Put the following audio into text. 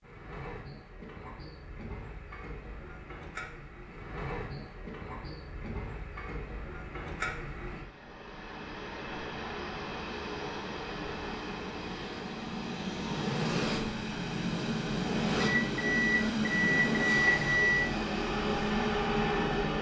(no speech)